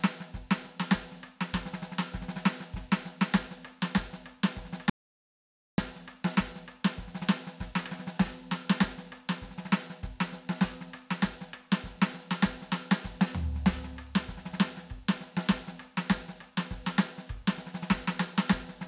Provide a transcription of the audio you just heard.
(no speech)